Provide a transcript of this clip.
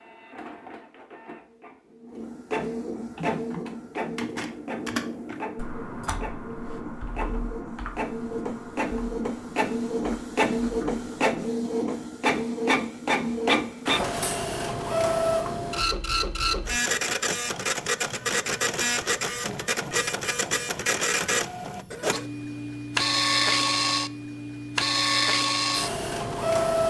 (no speech)